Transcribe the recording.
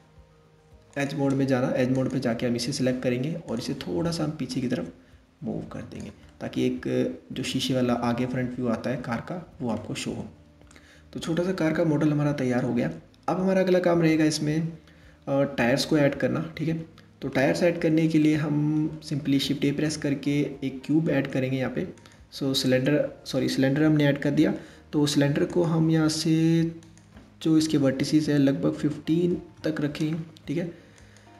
As mode में जाना, as mode पे जाके हम इसे सिलेक्ट करेंगे और इसे थोड़ा सा हम पीछे की तरफ मूव कर देंगे ताकि एक जो शीशे वाला आगे फ्रंट व्यू आता है कार का वो आपको शो हो। तो छोटा सा कार का मॉडल हमारा तैयार हो गया। अब हमारा अगला काम रहेगा इसमें टायर्स को ऐड करना, ठीक है। तो टायर्स ऐड करने के लिए हम सिंपली शिफ्ट ए प्रेस करके एक क्यूब ऐड करेंगे यहाँ पे। सिलेंडर हमने ऐड कर दिया। तो सिलेंडर को हम यहाँ से जो इसके वर्टिसेस है लगभग 15 तक रखेंगे, ठीक है।